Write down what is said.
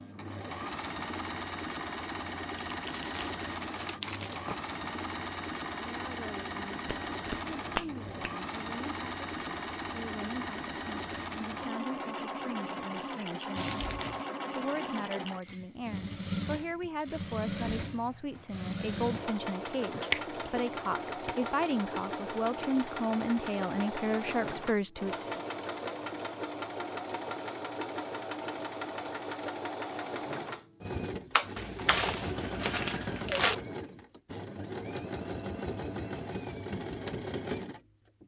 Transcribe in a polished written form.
and the sounded like a spring in a strange land. The words mattered more than the air, for here we had before us not a small sweet singer, a goldfinch in a cage, but a cock, a fighting cock with well trimmed comb and tail and a pair of sharp spurs to its